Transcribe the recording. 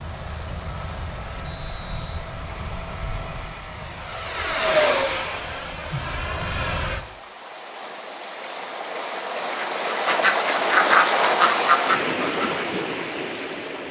(no speech)